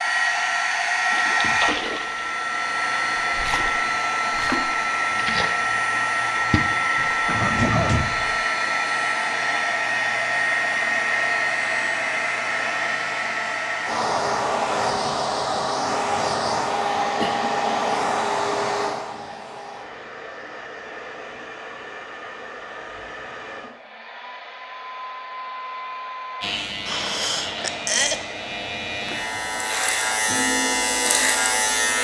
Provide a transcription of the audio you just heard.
(no speech)